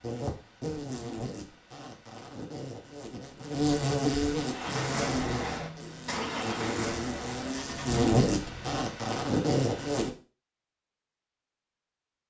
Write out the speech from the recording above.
(no speech)